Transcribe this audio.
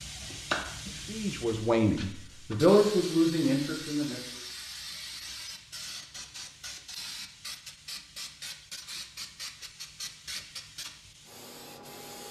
Siege was waning. The village was losing interest in the mystery.